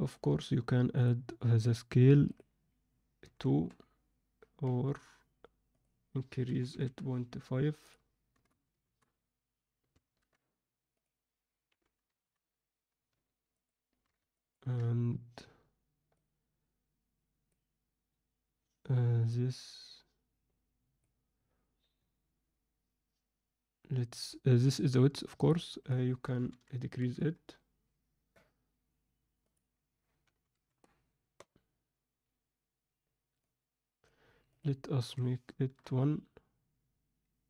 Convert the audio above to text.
of course you can add the scale 2 or increase it 0.5. and this is the width. Of course you can decrease it. Let us make it 1.